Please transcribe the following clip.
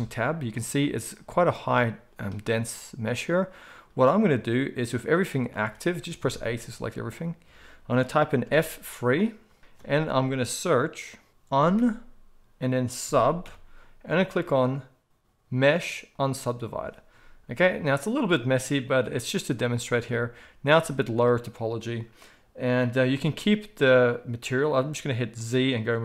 tab, you can see it's quite a high dense mesh here. What I'm going to do is, with everything active, just press A to select everything. I'm going to type in F3 and I'm going to search un and then sub, and I click on mesh unsubdivide. Okay, now it's a little bit messy, but it's just to demonstrate here. Now it's a bit lower topology, and you can keep the material. I'm just going to hit Z and go